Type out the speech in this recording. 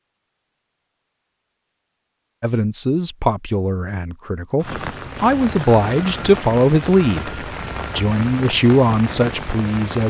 Evidences, popular and critical, I was obliged to follow his lead, joining the issue on such pleas as